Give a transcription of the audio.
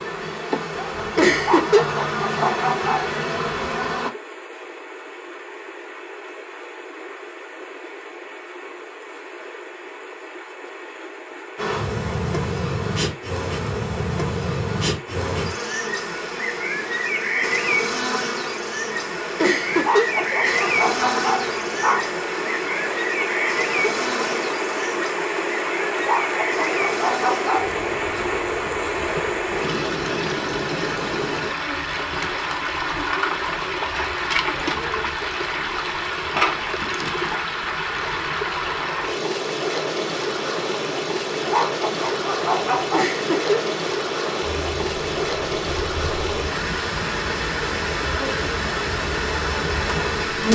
(no speech)